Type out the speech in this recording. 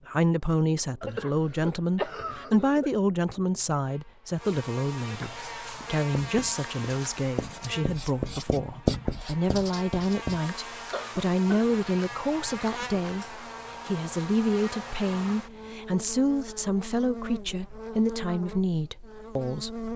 Behind the pony sat the little old gentleman, and by the old gentleman's side sat the little old lady, carrying just such a nosegay as she had brought before. I never lie down at night, but I know that in the course of that day he has alleviated pain and soothed some fellow creature in the time of need.